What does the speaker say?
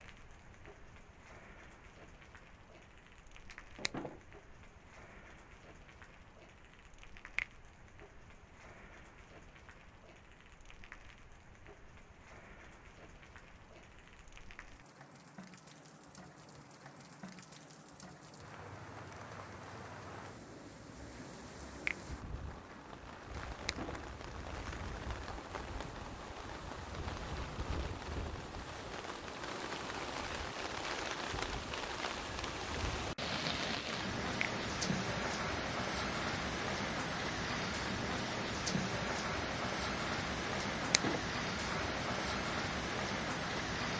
(no speech)